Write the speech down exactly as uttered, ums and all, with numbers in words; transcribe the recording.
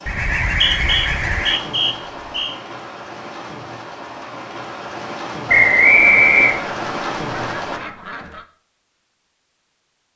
(no speech)